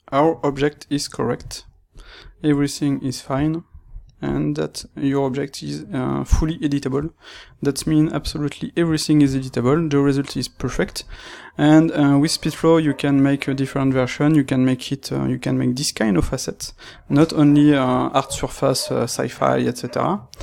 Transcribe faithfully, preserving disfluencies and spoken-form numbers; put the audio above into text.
our object is correct, everything is fine, and that your object is uh, fully editable. That means absolutely everything is editable, the result is perfect. And uh, with SpeedFlow you can make a different version, you can make it, uh, you can make this kind of assets, not only uh, art surface, uh, sci-fi, et cetera.